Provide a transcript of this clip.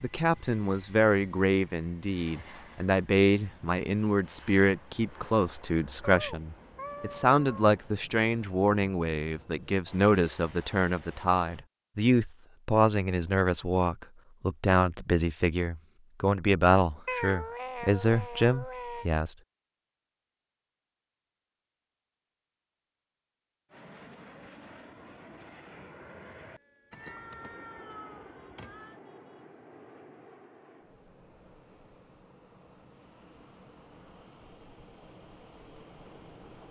The captain was very grave indeed, and I bade my inward spirit keep close to discretion. It sounded like the strange warning wave that gives notice of the turn of the tide. The youth, pausing in his nervous walk, looked down at the busy figure. "Going to be a battle, sure. Is there, Jim?" he asked.